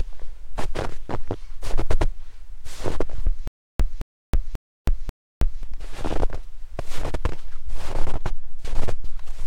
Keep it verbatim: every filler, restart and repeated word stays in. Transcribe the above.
(no speech)